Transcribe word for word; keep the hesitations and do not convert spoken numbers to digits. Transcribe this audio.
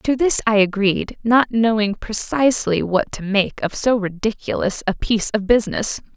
To this I agreed, not knowing precisely what to make of so ridiculous a piece of business.